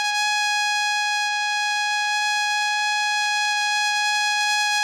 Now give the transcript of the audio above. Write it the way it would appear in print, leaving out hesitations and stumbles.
(no speech)